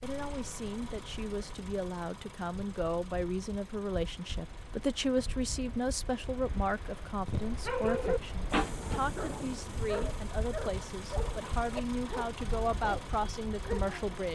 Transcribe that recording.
It had always seemed that she was to be allowed to come and go by reason of her relationship, but that she was to receive no special mark of confidence or affection. Talked at these 3 and other places, but hardly knew how to go about crossing the commercial bridge.